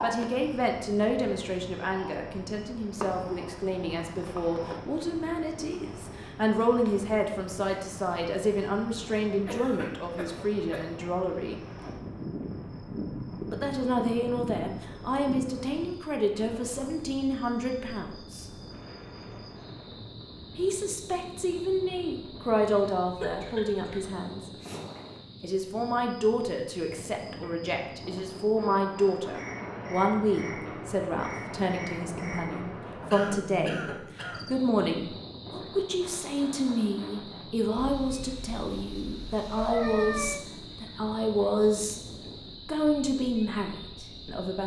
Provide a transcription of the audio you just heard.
But he gave vent to no demonstration of anger, contenting himself with exclaiming as before, "What a man it is!" and rolling his head from side to side as if in unrestrained enjoyment of his freedom and drollery. But that is neither here nor there. I am his detaining creditor for £1,700. He suspects even me, cried old Arthur, holding up his hands. It is for my daughter to accept or reject. It is for my daughter. One week, said Ralph, turning to his companion. From today. Good morning. Would you say to me, if I was to tell you that I was going to be married of about